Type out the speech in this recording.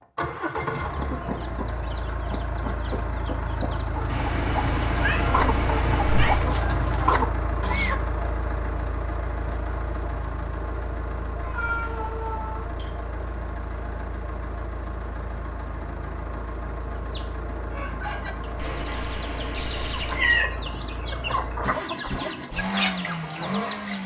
(no speech)